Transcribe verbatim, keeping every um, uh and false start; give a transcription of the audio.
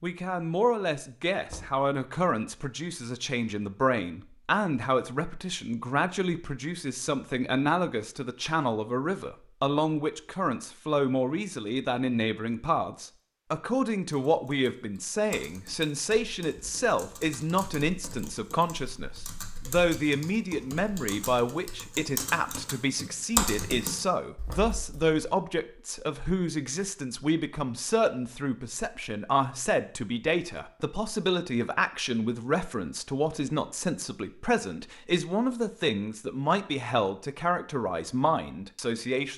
We can more or less guess how an occurrence produces a change in the brain, and how its repetition gradually produces something analogous to the channel of a river, along which currents flow more easily than in neighbouring paths. According to what we have been saying, sensation itself is not an instance of consciousness, though the immediate memory by which it is apt to be succeeded is so. Thus, those objects of whose existence we become certain through perception are said to be data. The possibility of action with reference to what is not sensibly present is one of the things that might be held to characterize mind. Association